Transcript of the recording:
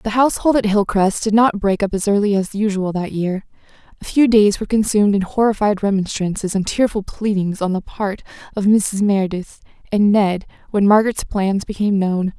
The household at Hillcrest did not break up as early as usual that year. A few days were consumed in horrified remonstrances and tearful pleadings on the part of Mrs. Meredith and Ned when Margaret's plans became known.